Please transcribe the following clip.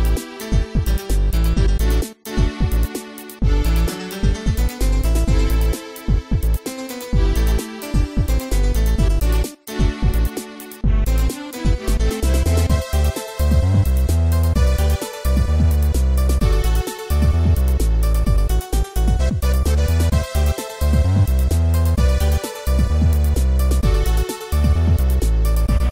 (no speech)